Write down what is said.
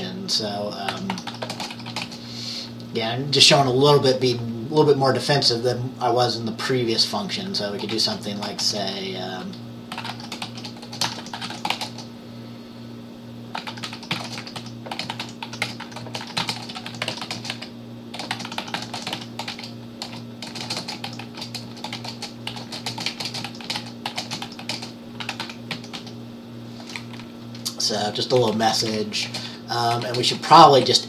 So yeah, I'm just showing a little bit more defensive than I was in the previous function. So we could do something like, say, so just a little message, and we should probably just